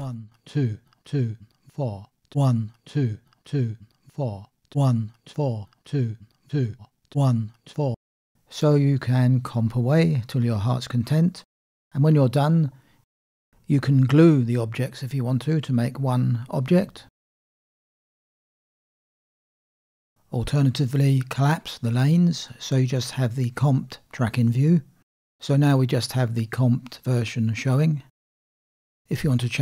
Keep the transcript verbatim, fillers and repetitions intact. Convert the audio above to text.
one, two, two, four, one, two, two, four, one, four, two, two, one, four. So you can comp away till your heart's content, and when you're done, you can glue the objects if you want to, to make one object. Alternatively, collapse the lanes, so you just have the comped track in view. So now we just have the comped version showing. If you want to change